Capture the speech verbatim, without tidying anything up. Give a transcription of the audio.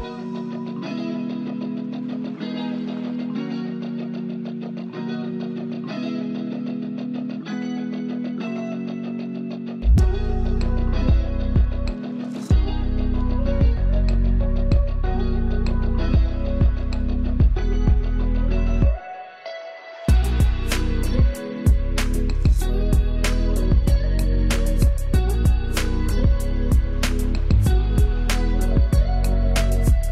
(no speech)